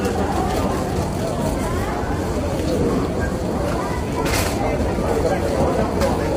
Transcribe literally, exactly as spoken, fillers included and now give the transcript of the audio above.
(no speech)